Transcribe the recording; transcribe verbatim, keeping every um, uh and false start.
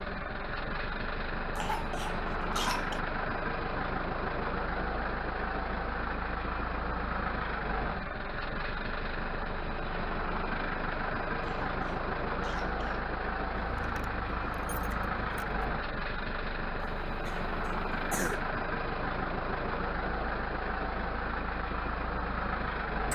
(no speech)